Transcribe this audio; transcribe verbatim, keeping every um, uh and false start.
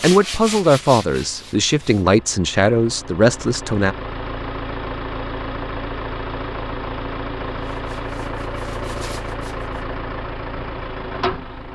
And what puzzled our fathers, the shifting lights and shadows, the restless tonality.